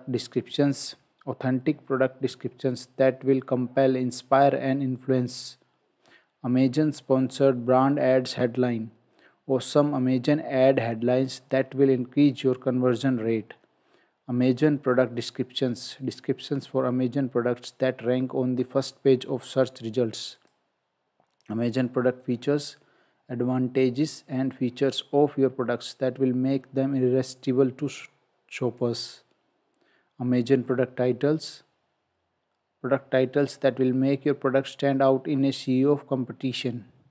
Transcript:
descriptions, authentic product descriptions that will compel, inspire, and influence. Amazon sponsored brand ads headline. Awesome Amazon ad headlines that will increase your conversion rate. Amazon product descriptions. Descriptions for Amazon products that rank on the first page of search results. Amazon product features. Advantages and features of your products that will make them irresistible to shoppers. Amazon product titles. Product titles that will make your product stand out in a sea of competition.